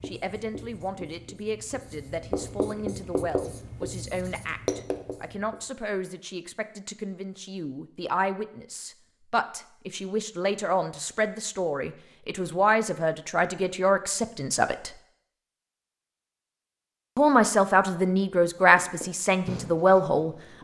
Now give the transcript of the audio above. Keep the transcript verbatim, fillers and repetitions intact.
She evidently wanted it to be accepted that his falling into the well was his own act. I cannot suppose that she expected to convince you, the eyewitness. But, if she wished later on to spread the story, it was wise of her to try to get your acceptance of it. I pulled myself out of the Negro's grasp as he sank into the well-hole.